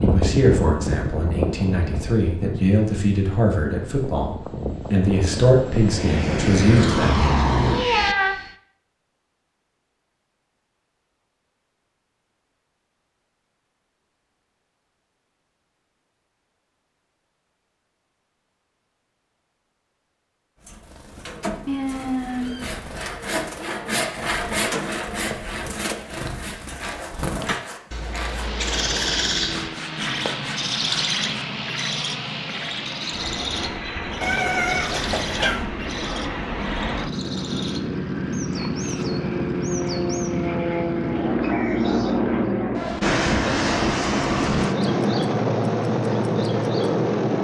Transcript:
It was here, for example, in 1893 that Yale defeated Harvard at football, and the historic pigskin which was used that game.